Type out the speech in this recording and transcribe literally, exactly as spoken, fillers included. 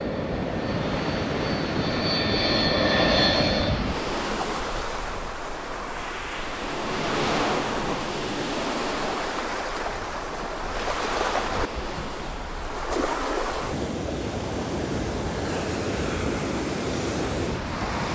(no speech)